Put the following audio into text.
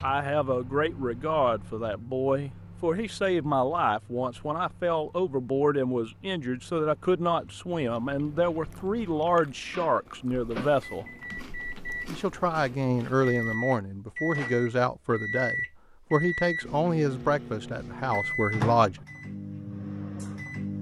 I have a great regard for that boy, for he saved my life once when I fell overboard and was injured so that I could not swim, and there were 3 large sharks near the vessel. He shall try again early in the morning before he goes out for the day, for he takes only his breakfast at the house where he lodges.